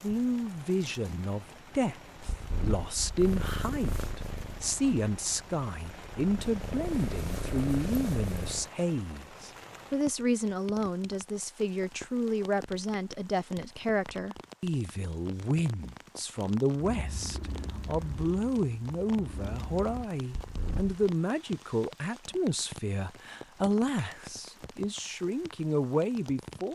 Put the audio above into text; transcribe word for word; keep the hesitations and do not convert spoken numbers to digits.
blue vision of depth lost in height, sea and sky interblending through luminous haze. For this reason alone does this figure truly represent a definite character. Evil winds from the west are blowing over Horai, and the magical atmosphere, alas, is shrinking away before